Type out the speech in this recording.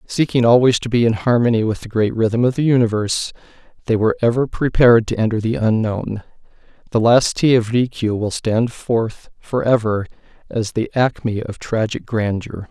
Seeking always to be in harmony with the great rhythm of the universe, they were ever prepared to enter the unknown. The last T of Rikyū will stand forth forever as the acme of tragic grandeur.